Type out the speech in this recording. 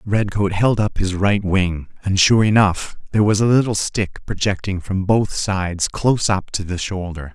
Redcoat held up his right wing, and sure enough, there was a little stick projecting from both sides close up to the shoulder.